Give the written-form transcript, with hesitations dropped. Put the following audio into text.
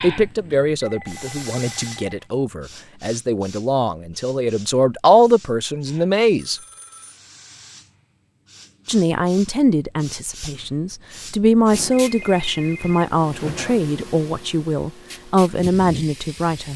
They picked up various other people who wanted to get it over as they went along until they had absorbed all the persons in the maze. Originally, I intended Anticipations to be my sole digression from my art or trade, or what you will, of an imaginative writer.